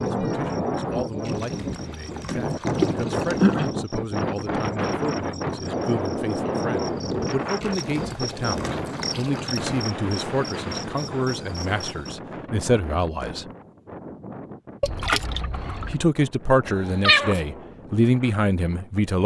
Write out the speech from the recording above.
This petition was all the more likely to be made intact because Frederick, supposing all the time that Ferdinand was his good and faithful friend, would open the gates of his towns, only to receive into his fortresses conquerors and masters, instead of allies. He took his departure the next day, leaving behind him Vita